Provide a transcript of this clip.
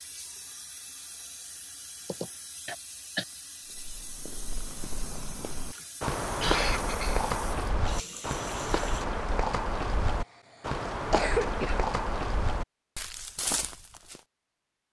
(no speech)